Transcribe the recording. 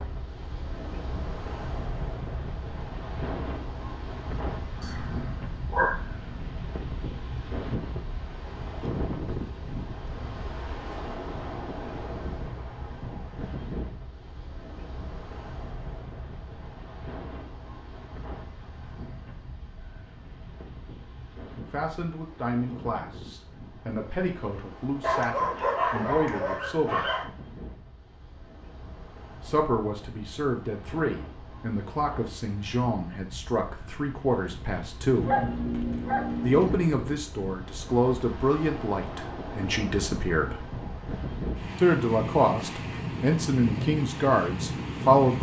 Fastened with diamond clasps, and a petticoat of blue satin, embroidered with silver. Supper was to be served at 3, and the clock of St. Jean had struck 2:75. The opening of this door disclosed a brilliant light, and she disappeared. Sieur de Lacoste, ensign in the King's Guards, followed